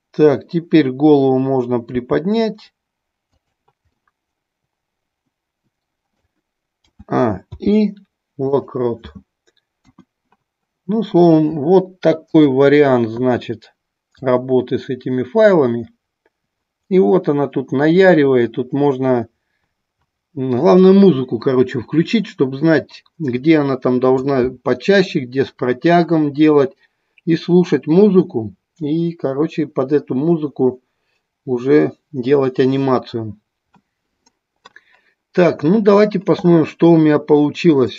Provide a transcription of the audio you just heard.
Так, теперь голову можно приподнять. И лакрот. Ну, словом, вот такой вариант, значит, работы с этими файлами. И вот она тут наяривает. Тут можно, главное, музыку, короче, включить, чтобы знать, где она там должна почаще, где с протягом делать. И слушать музыку. И, короче, под эту музыку уже делать анимацию. Так, ну давайте посмотрим, что у меня получилось.